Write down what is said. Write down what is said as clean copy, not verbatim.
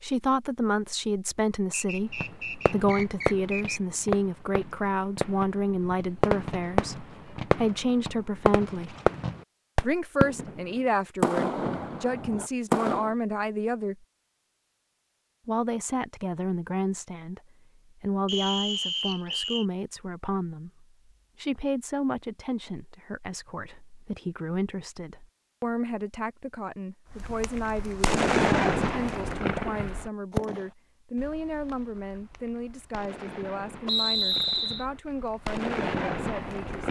She thought that the months she had spent in the city, the going to theaters and the seeing of great crowds wandering in lighted thoroughfares, had changed her profoundly. Drink first and eat afterward. Judkin seized one arm and I the other. While they sat together in the grandstand, and while the eyes of former schoolmates were upon them, she paid so much attention to her escort that he grew interested. The worm had attacked the cotton, the poison ivy was using its tendrils to entwine the summer border. The millionaire lumberman, thinly disguised as the Alaskan miner, was about to engulf our new and upset nature's